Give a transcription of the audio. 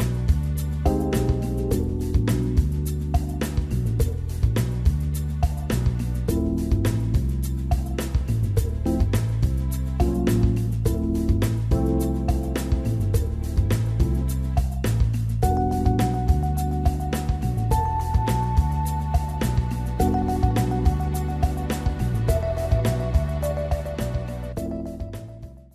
(no speech)